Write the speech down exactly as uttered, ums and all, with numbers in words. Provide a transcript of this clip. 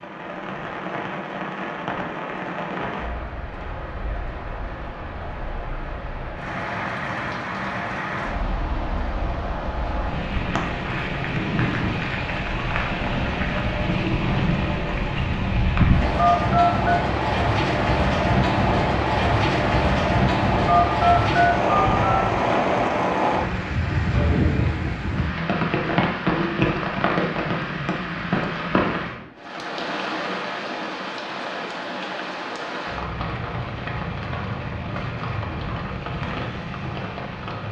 (no speech)